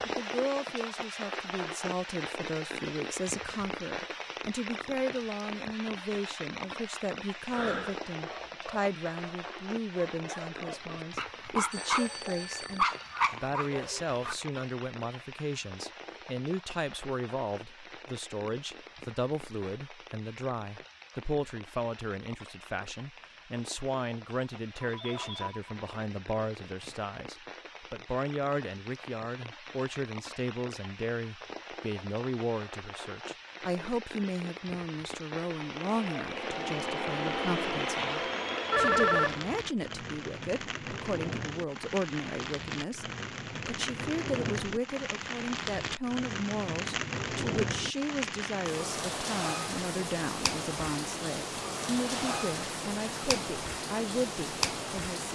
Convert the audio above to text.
But the girl feels herself to be exalted for those few weeks as a conqueror, and to be carried along in an ovation of which that bucolic victim, tied round with blue ribbons onto his horns, is the chief grace. And the battery itself soon underwent modifications, and new types were evolved: the storage, the double fluid, and the dry. The poultry followed her in interested fashion, and swine grunted interrogations at her from behind the bars of their sties. But barnyard and rickyard, orchard and stables and dairy gave no reward to her search. I hope you may have known Mr. Rowan long enough to justify your confidence in her. She did not imagine it to be wicked, according to the world's ordinary wickedness, but she feared that it was wicked according to that tone of morals to which she was desirous of tying her mother down as a bond slave. For me to be good, and I could be, I would be, for her sake.